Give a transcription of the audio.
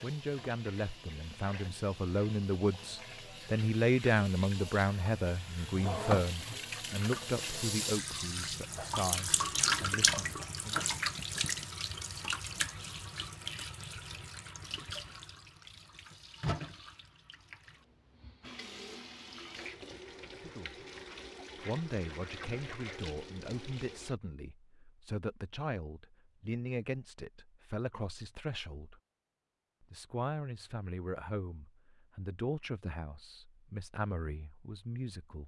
When Joe Gander left them and found himself alone in the woods, then he lay down among the brown heather and green fern, and looked up through the oak leaves at the sky, and listened. One day Roger came to his door and opened it suddenly, so that the child, leaning against it, fell across his threshold. The squire and his family were at home, and the daughter of the house, Miss Amory, was musical.